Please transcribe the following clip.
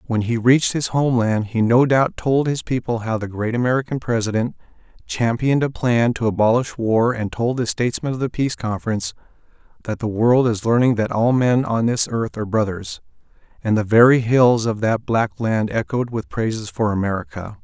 When he reached his homeland, he no doubt told his people how the great American president championed a plan to abolish war and told the statesmen of the peace conference that the world is learning that all men on this earth are brothers, and the very hills of that black land echoed with praises for America.